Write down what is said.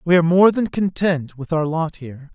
We are more than content with our lot here,